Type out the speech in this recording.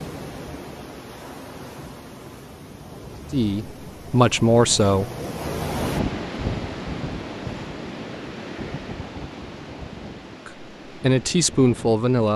See, much more so. And a teaspoonful of vanilla.